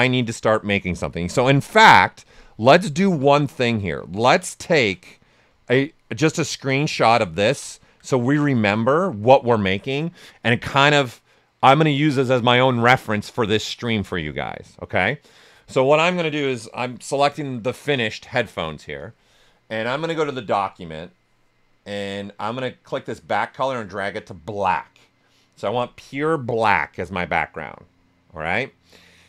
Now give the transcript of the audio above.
I need to start making something. So in fact, let's do one thing here. Let's take just a screenshot of this so we remember what we're making, and it kind of, I'm going to use this as my own reference for this stream for you guys, okay? So what I'm going to do is I'm selecting the finished headphones here, and I'm going to go to the document, and I'm going to click this back color and drag it to black. So I want pure black as my background, all right?